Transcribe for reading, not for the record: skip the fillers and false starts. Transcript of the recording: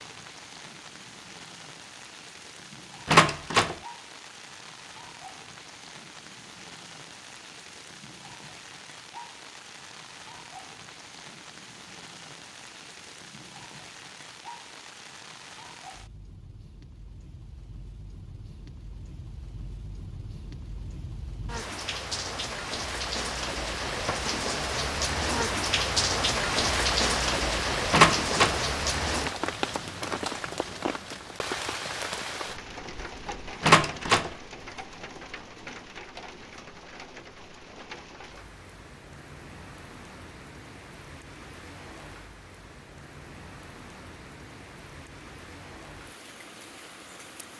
(no speech)